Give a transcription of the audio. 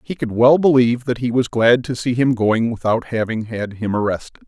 he could well believe that he was glad to see him going without having had him arrested.